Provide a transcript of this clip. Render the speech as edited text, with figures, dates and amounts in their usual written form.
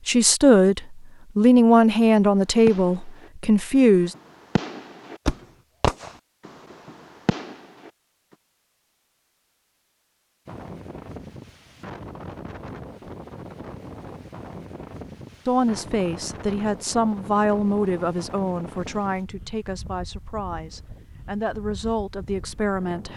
She stood, leaning one hand on the table, confused. Saw on his face that he had some vile motive of his own for trying to take us by surprise, and that the result of the experiment